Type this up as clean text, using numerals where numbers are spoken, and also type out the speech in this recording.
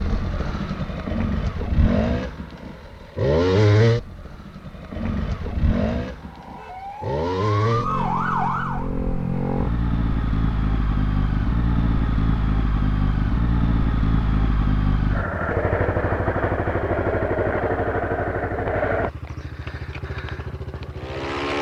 (no speech)